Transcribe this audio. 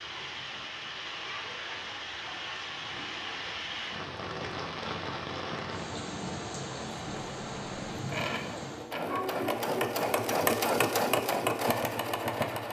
(no speech)